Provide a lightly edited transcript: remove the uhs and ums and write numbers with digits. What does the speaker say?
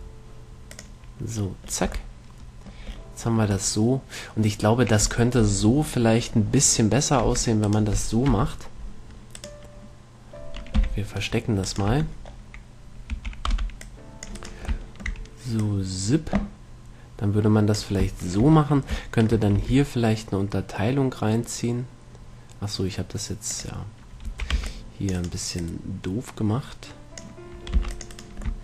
So, zack. Jetzt haben wir das so. Und ich glaube, das könnte so vielleicht ein bisschen besser aussehen, wenn man das so macht. Wir verstecken das mal. So, zip. Dann würde man das vielleicht so machen. Könnte dann hier vielleicht eine Unterteilung reinziehen. Achso, ich habe das jetzt ja hier ein bisschen doof gemacht.